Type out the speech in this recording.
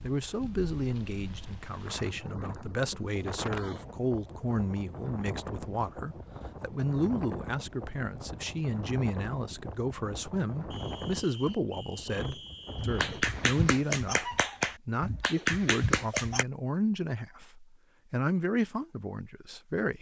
They were so busily engaged in conversation about the best way to serve cold cornmeal mixed with water that when Lulu asked her parents if she and Jimmy and Alice could go for a swim, Mrs. Wibblewobble said, "Sir, no indeed I'm not. Not if you were to offer me an orange and a half. And I'm very fond of oranges, very.